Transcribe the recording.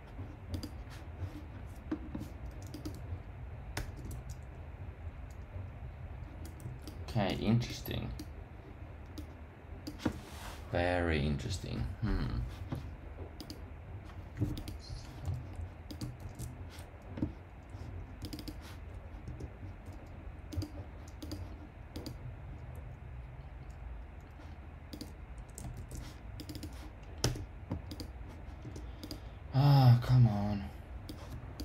Okay, interesting. Very interesting. Come on.